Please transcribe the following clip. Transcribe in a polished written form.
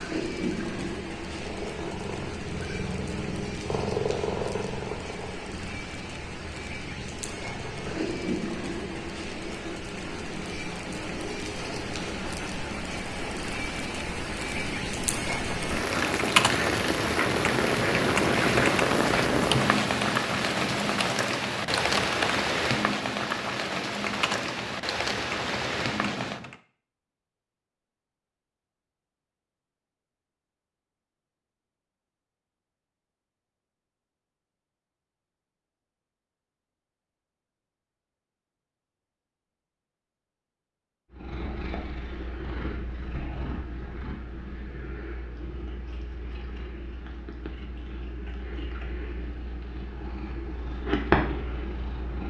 (no speech)